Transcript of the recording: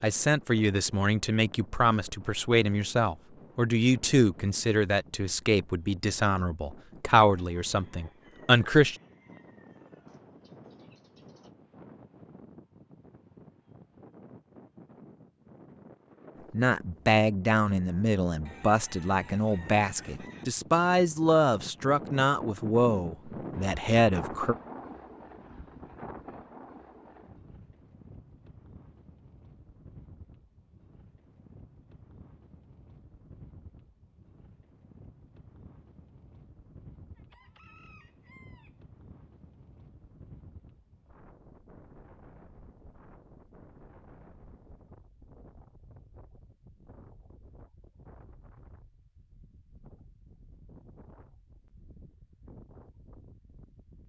I sent for you this morning to make you promise to persuade him yourself. Or do you, too, consider that to escape would be dishonorable, cowardly, or something unchristian? Not bagged down in the middle and busted like an old basket. Despised love struck not with woe, that head of